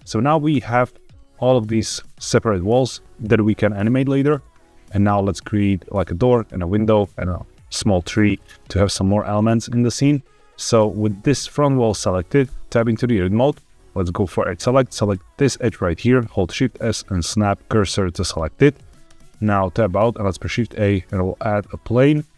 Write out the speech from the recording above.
So now we have all of these separate walls that we can animate later. And now let's create like a door and a window and a small tree to have some more elements in the scene. So with this front wall selected, tab into the edit mode. Let's go for edge select. Select this edge right here, hold Shift S and snap cursor to select it. Now tab out and let's press Shift A and we'll add a plane